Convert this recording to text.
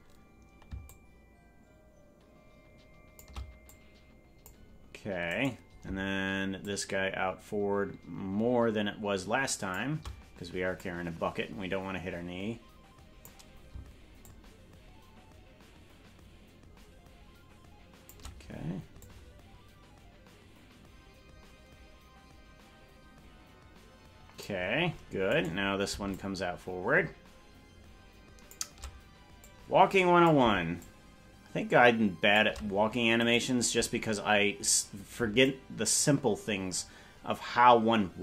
Okay, and then this guy out forward more than it was last time, because we are carrying a bucket and we don't want to hit our knee. Okay. Okay, good. Now this one comes out forward. Walking 101. I think I'm bad at walking animations just because I forget the simple things of how one